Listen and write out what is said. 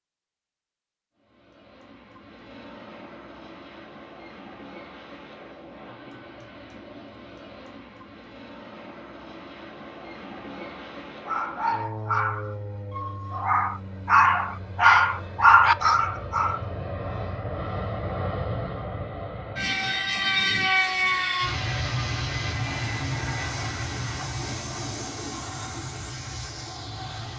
(no speech)